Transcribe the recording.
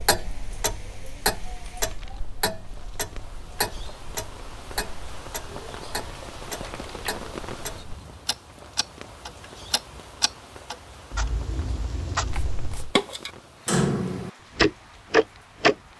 (no speech)